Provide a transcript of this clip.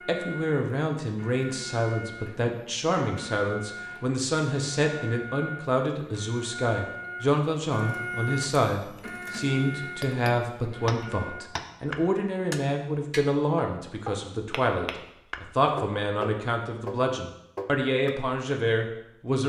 Everywhere around him reigns silence, but that charming silence when the sun has set in an unclouded azure sky. Jean Valjean, on his side, seemed to have but one thought. An ordinary man would have been alarmed because of the twilight. A thoughtful man on account of the bludgeon. Cartier upon Javert was